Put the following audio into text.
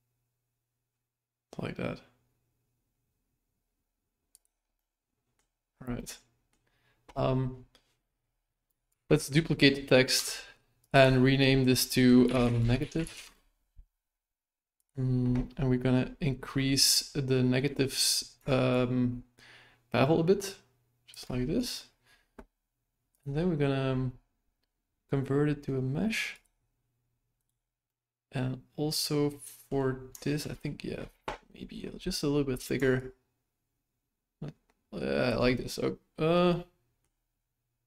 like that. All right. Let's duplicate the text and rename this to negative. And we're gonna increase the negatives bevel a bit, just like this. And then we're gonna convert it to a mesh. And also for this, I think, yeah, maybe just a little bit thicker. Like this. So,